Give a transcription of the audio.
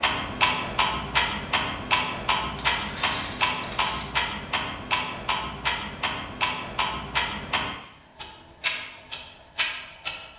(no speech)